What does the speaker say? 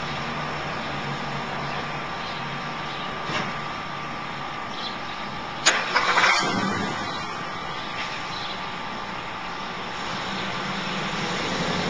(no speech)